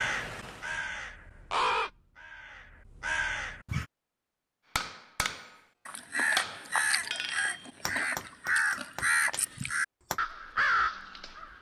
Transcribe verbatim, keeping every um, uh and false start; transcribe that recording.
(no speech)